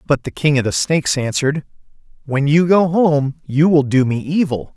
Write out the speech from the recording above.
But the king of the snakes answered, "When you go home, you will do me evil,